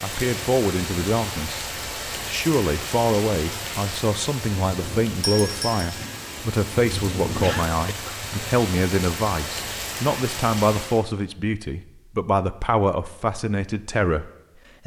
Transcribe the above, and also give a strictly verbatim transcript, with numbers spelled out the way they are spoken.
I peered forward into the darkness. Surely, far away, I saw something like the faint glow of fire, but her face was what caught my eye, and held me as in a vice, not this time by the force of its beauty, but by the power of fascinated terror.